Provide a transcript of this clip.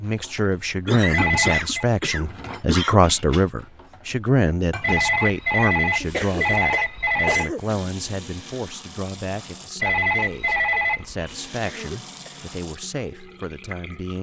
mixture of chagrin and satisfaction as he crossed the river. Chagrin that this great army should draw back, as McClellan's had been forced to draw back after 7 days, and satisfaction that they were safe for the time being